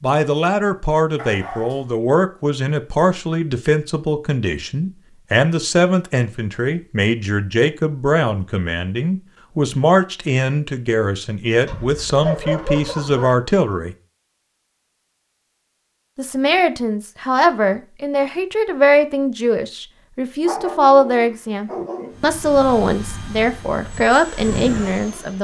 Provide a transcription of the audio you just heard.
By the latter part of April, the work was in a partially defensible condition, and the 7th Infantry, Major Jacob Brown commanding, was marched in to garrison it with some few pieces of artillery. The Samaritans, however, in their hatred of everything Jewish, refused to follow their example. Must the little ones, therefore, grow up in ignorance of the